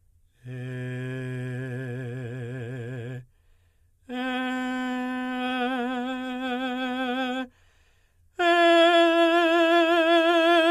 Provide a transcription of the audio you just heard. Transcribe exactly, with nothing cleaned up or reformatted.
(no speech)